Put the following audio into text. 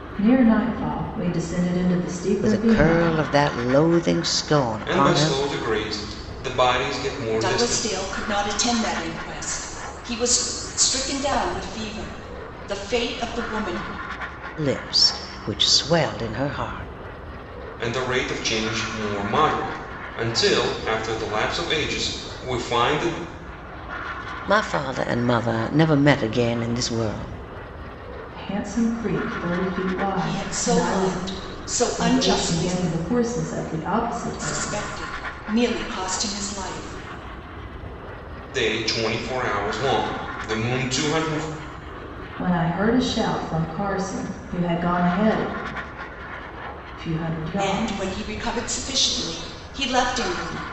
Near nightfall, we descended into the steep ravine. With a curl of that loathing scorn upon her. And by slow degrees, the bodies get more distant. Douglas Dale could not attend that inquest. He was stricken down with fever. The fate of the woman. Lips, which swelled in her heart. And the rate of change more moderate, until, after the lapse of ages, we find that... My father and mother never met again in this world. Handsome creek 30 feet wide. He had so loved, so unjustly the horses at the opposite suspected, nearly cost him his life. Day 24 hours long, the moon 200... When I heard a shout from Carson, who had gone ahead a few hundred yards. And when he recovered sufficiently, he left England